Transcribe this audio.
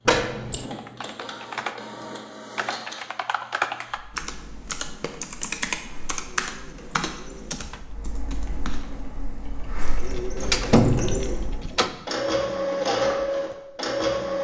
(no speech)